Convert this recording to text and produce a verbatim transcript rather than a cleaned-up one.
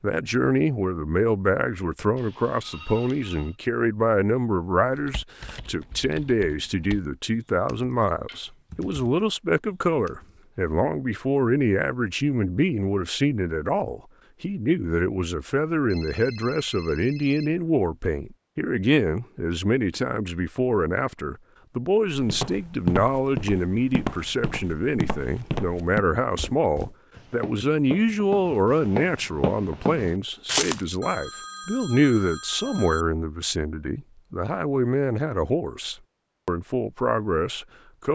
That journey, where the mailbags were thrown across the ponies and carried by a number of riders, took ten days to do the two thousand miles. It was a little speck of color, and long before any average human being would have seen it at all, he knew that it was a feather in the headdress of an Indian in war paint. Here again, as many times before and after, the boy's instinctive knowledge and immediate perception of anything, no matter how small, that was unusual or unnatural on the plains saved his life. Bill knew that somewhere in the vicinity, the highwayman had a horse. In full progress,